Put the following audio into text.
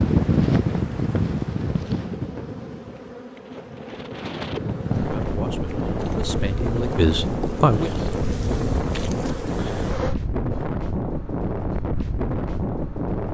Well, watch with marvelous spaniel like this. I will.